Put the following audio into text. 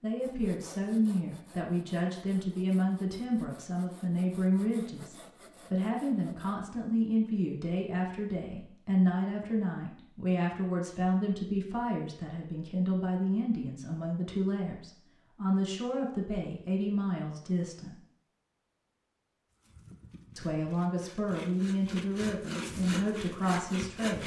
They appeared so near that we judged them to be among the timber of some of the neighboring ridges, but having them constantly in view day after day and night after night, we afterwards found them to be fires that had been kindled by the Indians among the Tulare, on the shore of the bay 80 miles distant. Sway along a spur leading into the river and hoped to cross his trail,